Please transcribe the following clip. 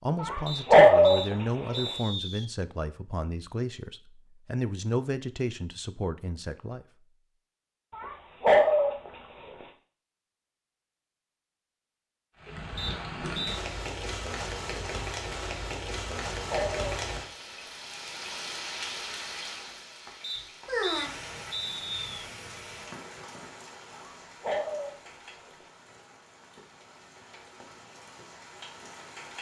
Almost positively were there no other forms of insect life upon these glaciers, and there was no vegetation to support insect life.